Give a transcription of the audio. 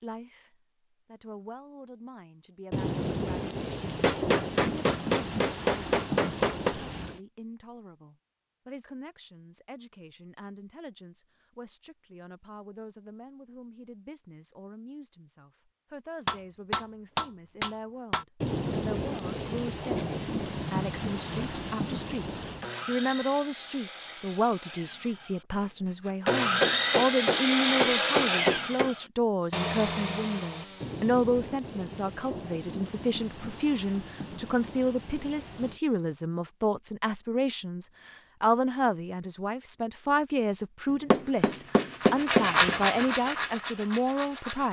Life, that to a well-ordered mind should be about intolerable. But his connections, education, and intelligence were strictly on a par with those of the men with whom he did business or amused himself. Her Thursdays were becoming famous in their world, and their world grew steadily, annexing street after street. He remembered all the streets, the well-to-do streets he had passed on his way home, all the innumerable houses with closed doors and curtained windows. A noble sentiments are cultivated in sufficient profusion to conceal the pitiless materialism of thoughts and aspirations. Alvan Hervey and his wife spent 5 years of prudent bliss, unclouded by any doubt as to the moral propriety